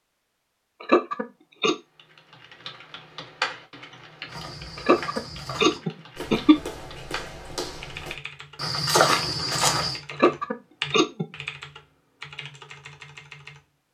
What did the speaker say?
(no speech)